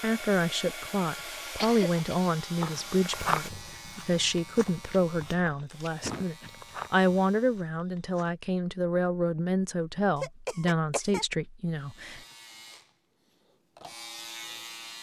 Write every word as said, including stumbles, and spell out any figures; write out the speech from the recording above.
After I shook Clot, Polly went on to Nita's bridge party, because she couldn't throw her down at the last minute. I wandered around until I came to the Railroad Men's Hotel, down on State Street, you know.